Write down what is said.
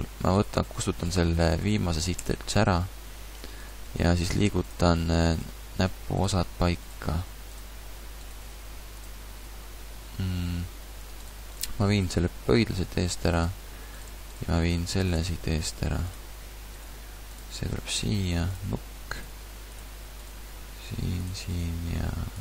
ma kustutan selle viimase siit üldse ära ja siis liigutan näpuosad paika. Ma viin selle pöidla siit eest ära ja ma viin selle siit eest ära. See tuleb siia, nukk, siin ja